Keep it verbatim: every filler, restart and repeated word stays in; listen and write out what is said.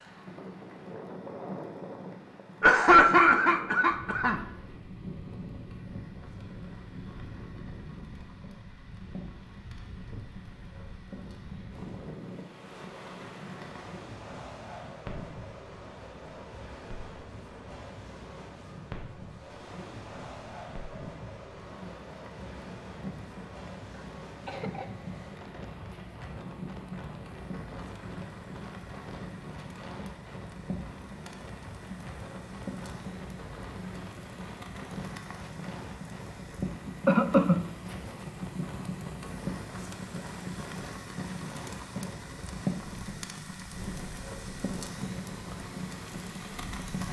(no speech)